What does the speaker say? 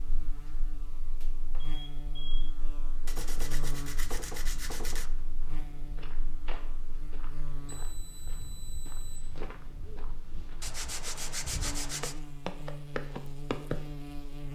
(no speech)